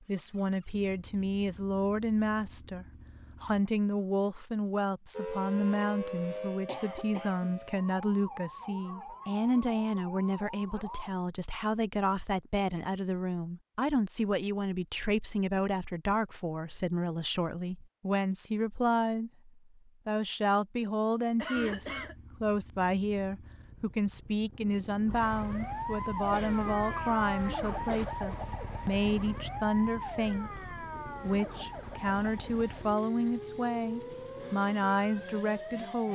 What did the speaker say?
This one appeared to me as Lord and Master, hunting the wolf and whelps upon the mountain for which the Pisans cannot look a see. Anne and Diana were never able to tell just how they got off that bed and out of the room. I don't see what you want to be traipsing about after dark for, said Marilla shortly. Whence he replied, Thou shalt behold Antaeus, close by here, who can speak and is unbound, who at the bottom of all crime shall place us, made each thunder faint, which, counter to it following its way, mine eyes directed wholly